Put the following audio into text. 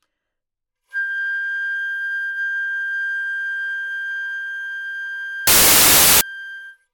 (no speech)